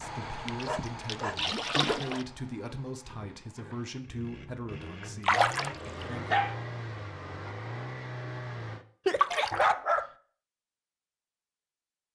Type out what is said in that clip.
the purest integrity. He carried to the utmost height his aversion to heterodoxy.